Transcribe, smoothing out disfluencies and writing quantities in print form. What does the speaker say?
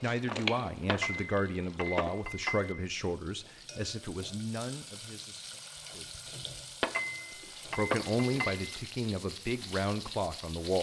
Neither do I, answered the guardian of the law with a shrug of his shoulders, as if it was none of his responsibility, broken only by the ticking of a big round clock on the wall.